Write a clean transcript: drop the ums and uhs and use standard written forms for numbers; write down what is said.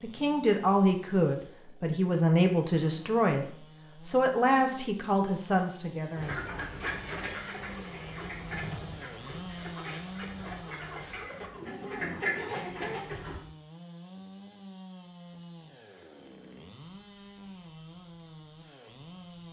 The king did all he could, but he was unable to destroy it, so at last he called his sons together and said,